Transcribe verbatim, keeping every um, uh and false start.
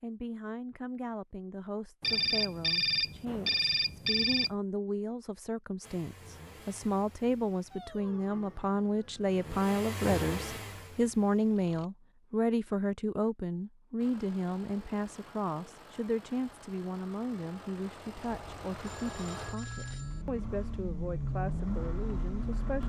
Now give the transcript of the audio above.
and behind come galloping the hosts of Pharaoh, chance, speeding on the wheels of circumstance. A small table was between them, upon which lay a pile of letters, his morning mail, ready for her to open, read to him, and pass across, should there chance to be one among them he wished to touch or to keep in his pocket. Always best to avoid classical allusions, especially